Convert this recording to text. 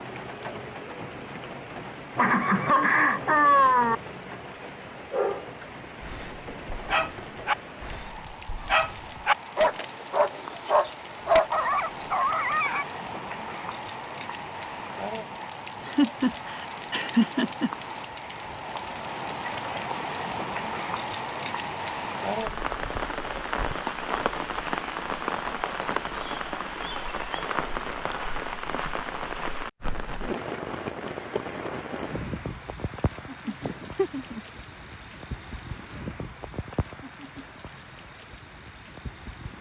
(no speech)